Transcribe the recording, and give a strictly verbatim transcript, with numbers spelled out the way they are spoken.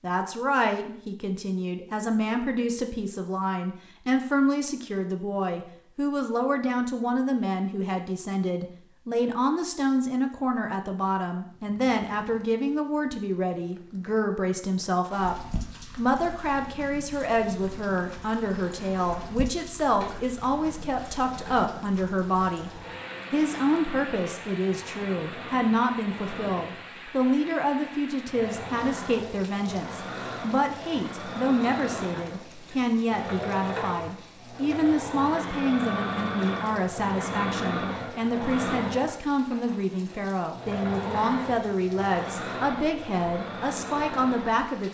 "That's right," he continued, as a man produced a piece of line and firmly secured the boy, who was lowered down to one of the men who had descended, laid on the stones in a corner at the bottom, and then, after giving the word to be ready, Gur braced himself up. Mother crab carries her eggs with her under her tail, which itself is always kept tucked up under her body. His own purpose, it is true, had not been fulfilled. The leader of the fugitives had escaped their vengeance, but hate, though never sated, can yet be gratified. Even the smallest pangs of an enemy are a satisfaction, and the priest had just come from the grieving pharaoh, thing with long feathery legs, a big head, a spike on the back of its